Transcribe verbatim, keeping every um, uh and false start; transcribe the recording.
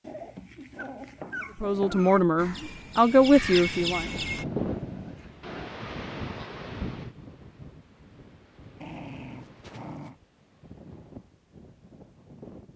Proposal to Mortimer. I'll go with you if you like.